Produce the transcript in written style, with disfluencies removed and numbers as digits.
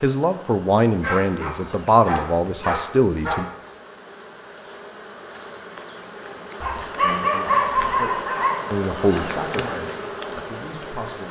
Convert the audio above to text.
His love for wine and brandy is at the bottom of all this hostility to... holy sacrifice.